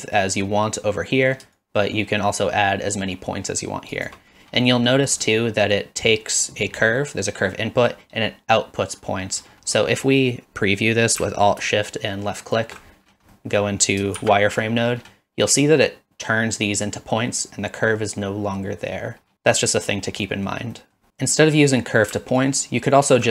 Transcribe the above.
as you want over here, but you can also add as many points as you want here. And you'll notice too that it takes a curve, there's a curve input, and it outputs points. So if we preview this with Alt Shift and left click, go into wireframe node, you'll see that it turns these into points and the curve is no longer there. That's just a thing to keep in mind. Instead of using curve to points, you could also just